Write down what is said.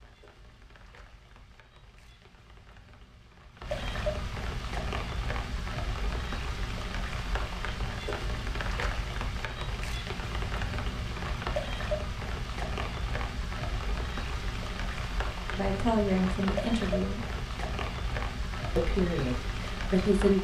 By telegram from the interview. Period. But he's in